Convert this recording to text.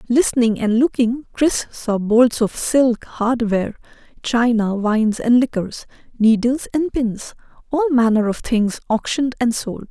Listening and looking, Chris saw bolts of silk, hardware, china, wines and liquors, needles and pins, all manner of things auctioned and sold.